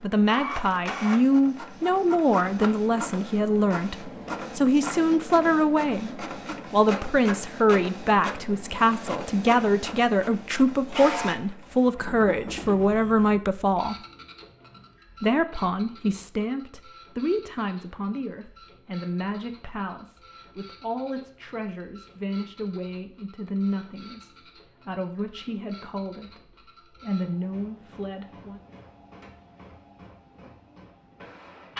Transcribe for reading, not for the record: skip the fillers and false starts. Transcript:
But the magpie knew no more than the lesson he had learnt, so he soon fluttered away, while the prince hurried back to his castle to gather together a troop of horsemen full of courage for whatever might befall. Thereupon he stamped 3 times upon the earth, and the magic palace with all its treasures vanished away into the nothingness out of which he had called it, and the gnome fled once.